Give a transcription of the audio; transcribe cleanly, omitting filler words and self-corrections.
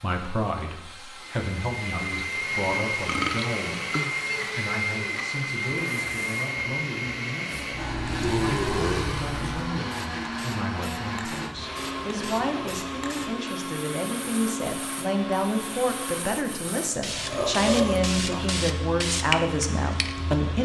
My pride, heaven help me, I was brought up like a gentleman, and I had sensibilities that were not longer than me. And I left my place. His wife was keenly interested in everything he said, laying down the fork the better to listen, chiming in, taking the words out of his mouth.